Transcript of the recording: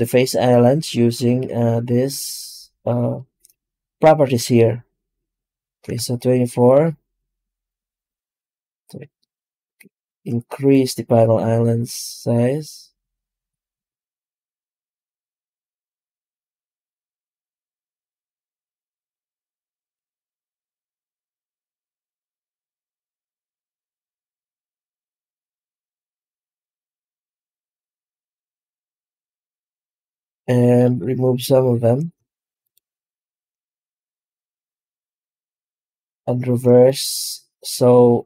the face islands using this properties here. Okay, so 24. So increase the panel island size. And remove some of them. And reverse, so